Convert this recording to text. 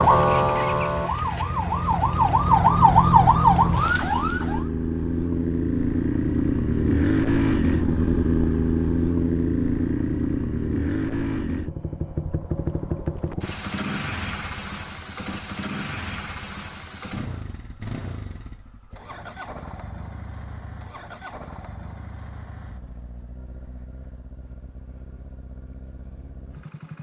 (no speech)